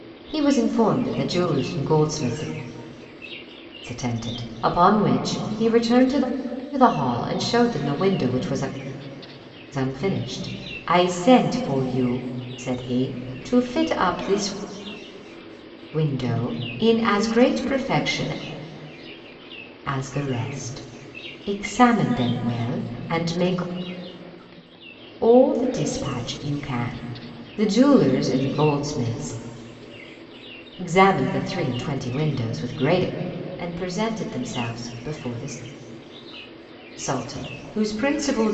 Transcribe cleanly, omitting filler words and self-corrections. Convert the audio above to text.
He was informed of the jewelers from Goldsmiths attended, upon which he returned to the hall and showed them the window, which was unfinished. "I sent for you," said he, "to fit up this window in as great perfection as the rest. Examine them well, and make all the dispatch you can." The jewelers and goldsmiths examined the 23 windows with great and presented themselves before the Sultan, whose principal